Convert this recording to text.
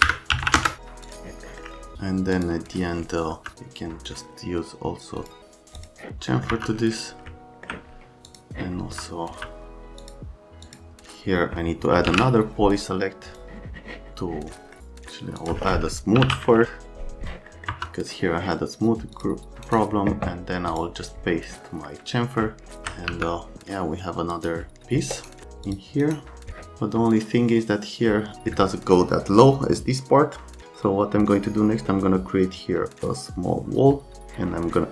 And then at the end you can just use also chamfer to this. And also here I need to add another poly select to, actually I will add a smooth first, because here I had a smooth problem, and then I will just paste my chamfer, and yeah, we have another piece in here. But the only thing is that here it doesn't go that low as this part. So what I'm going to do next, I'm going to create here a small wall, and I'm going to